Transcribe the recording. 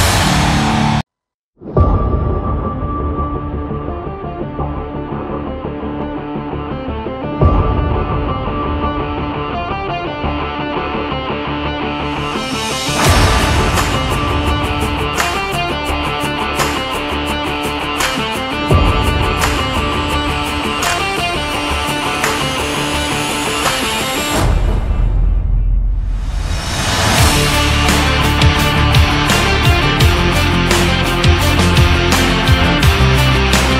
(no speech)